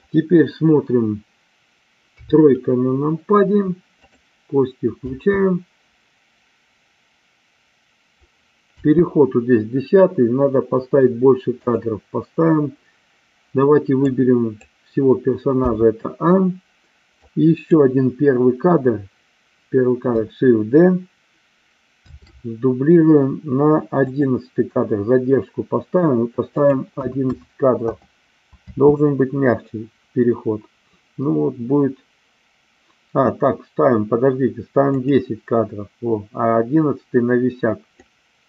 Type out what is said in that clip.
Теперь смотрим. Тройка на нампаде. Кости включаем. Переход вот здесь 10. Надо поставить больше кадров. Поставим. Давайте выберем всего персонажа. Это А. И еще один первый кадр. Первый кадр Shift-D. Сдублируем на 11 кадр. Задержку поставим и поставим 11 кадров. Должен быть мягче переход. Ну вот будет. Так, ставим, подождите, ставим 10 кадров. А 11 на висяк.